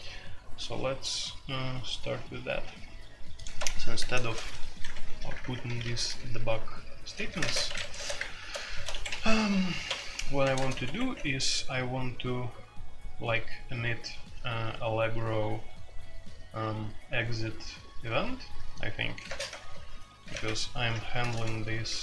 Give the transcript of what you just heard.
So let's start with that. So instead of putting these debug statements, what I want to do is I want to emit Allegro exit event, I think, because I'm handling this